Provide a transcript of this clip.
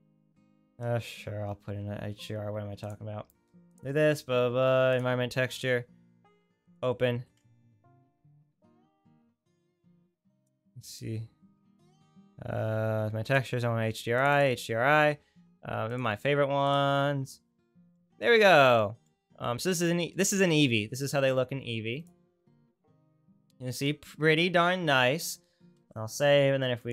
Sure, I'll put in an HDR. What am I talking about? Do this, blah, blah, environment texture. Open. Let's see. My textures, I want HDRI. My favorite ones. There we go. So this is an Eevee. This is how they look in Eevee. You can see pretty darn nice. I'll save, and then if we